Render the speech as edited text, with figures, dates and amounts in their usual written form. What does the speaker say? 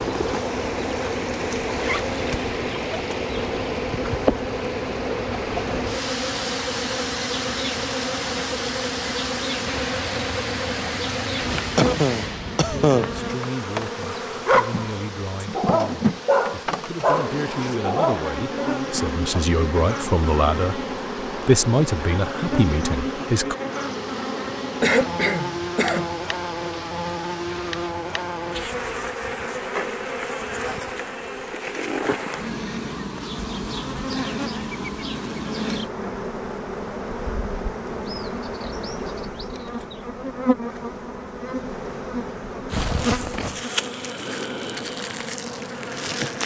It is extremely worthless, even nearly dried through. If it could have been dear to you in another way, said Mrs. Yeobright from the ladder, this might have been a happy meeting.